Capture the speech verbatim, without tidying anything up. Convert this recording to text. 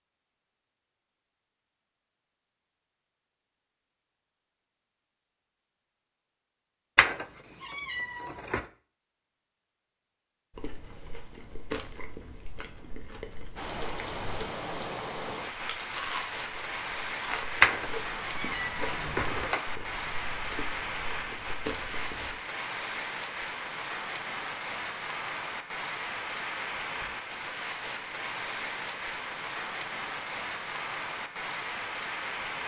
(no speech)